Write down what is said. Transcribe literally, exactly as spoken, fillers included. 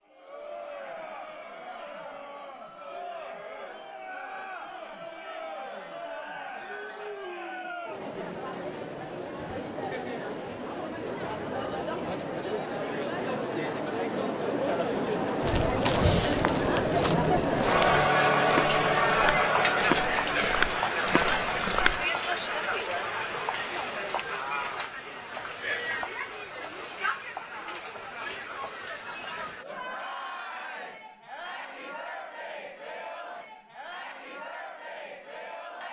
(no speech)